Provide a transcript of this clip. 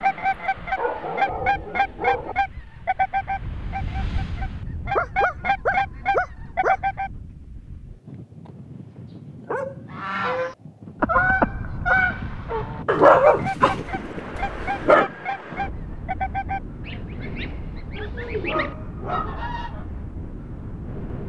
(no speech)